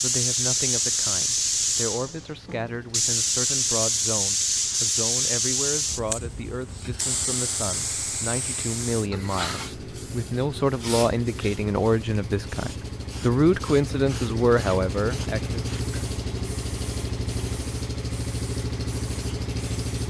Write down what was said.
but they have nothing of the kind. Their orbits are scattered within a certain broad zone. A zone everywhere as broad as the Earth's distance from the Sun, 92 million miles, with no sort of law indicating an origin of this kind. The rude coincidences were, however,